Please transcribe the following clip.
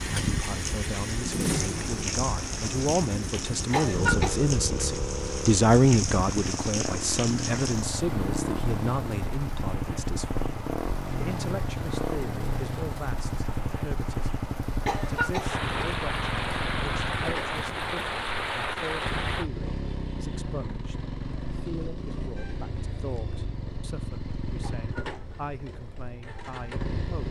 And Pilate fell down on his face and appealed to God and to all men for testimonials of his innocency, desiring that God would declare by some evident signals that he had not laid any plot against his friend. The intellectualist theory is more vast than Herbertism. It exists in all doctrine which the characteristic difference of thought and feeling is expunged. Feeling is brought back to thought. Suffolk, who said, "I who complain, I who hope."